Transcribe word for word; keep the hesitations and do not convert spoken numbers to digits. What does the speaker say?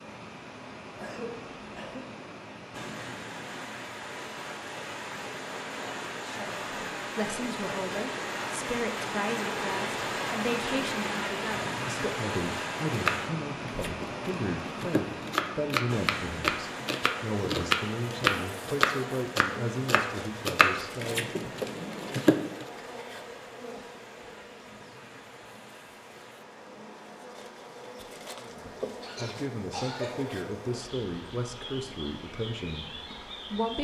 Lessons were over, spirits rising fast, and vacation had begun. Stop Eddie, Eddie, come on, Papa, Henry, Frank, better than everything. Noah was the new channel, quite so broken as he was with each other's style. I've given the central figure of this story less cursory attention. One